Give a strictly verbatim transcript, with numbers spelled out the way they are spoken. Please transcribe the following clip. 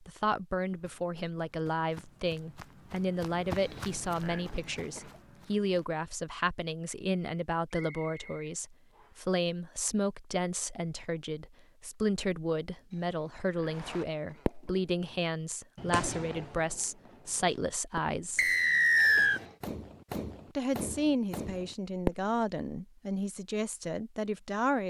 The thought burned before him like a live thing, and in the light of it he saw many pictures, heliographs of happenings in and about the laboratories. Flame, smoke dense and turgid, splintered wood, metal hurtling through air, bleeding hands, lacerated breasts, sightless eyes. Doctor had seen his patient in the garden, and he suggested that if Dario